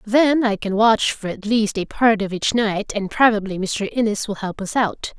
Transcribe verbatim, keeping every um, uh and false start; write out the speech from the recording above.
Then I can watch for at least a part of each night, and probably Mister Innes will help us out.